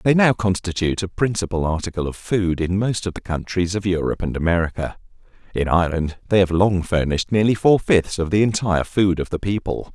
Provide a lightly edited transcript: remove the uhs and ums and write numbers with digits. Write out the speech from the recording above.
They now constitute a principal article of food in most of the countries of Europe and America. In Ireland, they have long furnished nearly 4/5 of the entire food of the people.